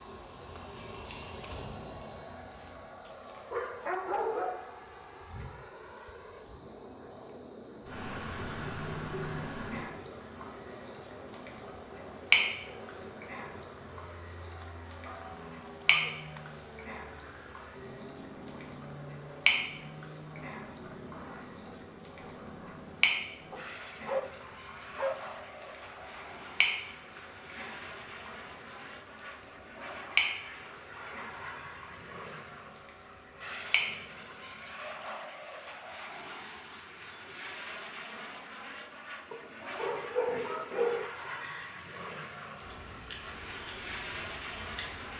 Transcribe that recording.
(no speech)